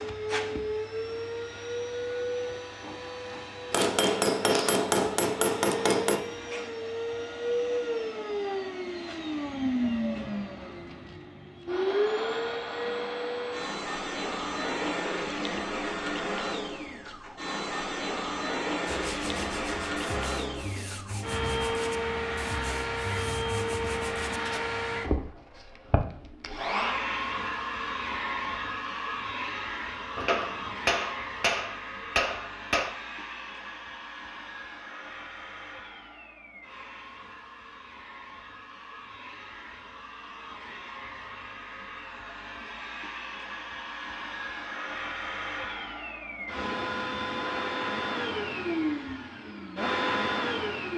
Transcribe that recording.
(no speech)